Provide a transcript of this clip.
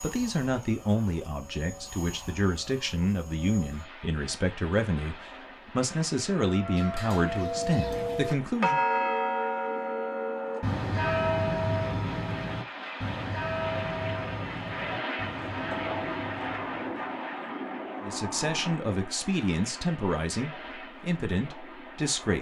But these are not the only objects to which the jurisdiction of the Union, in respect to revenue, must necessarily be empowered to extend. The conclusion a succession of expedients temporizing, impotent, disgraceful.